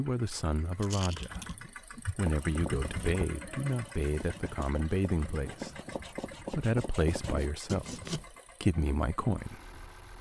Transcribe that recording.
You are the son of a Raja. Whenever you go to bathe, do not bathe at the common bathing place, but at a place by yourself. Give me my coin.